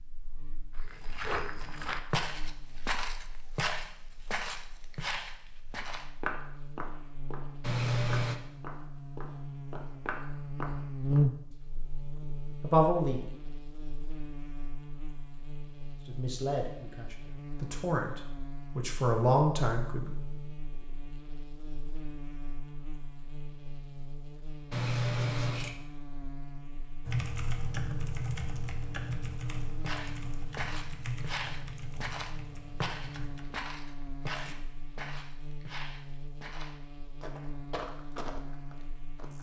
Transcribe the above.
Above all, the misled Lukashka. The torrent, which for a long time could